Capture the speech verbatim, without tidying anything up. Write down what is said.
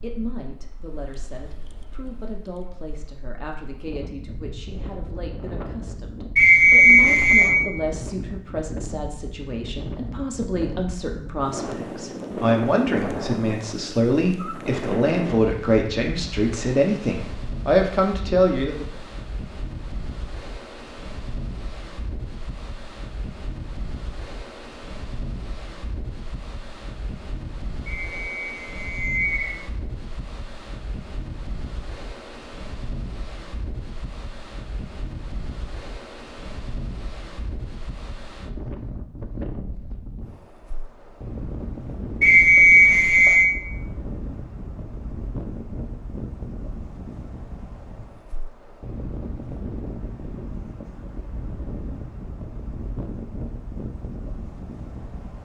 It might, the letter said, prove but a dull place to her after the gaiety to which she had of late been accustomed, but it might not the less suit her present sad situation and possibly uncertain prospects. "I am wondering," said Mansus slowly, "if the landlord at Great James Street said anything. I have come to tell you that..."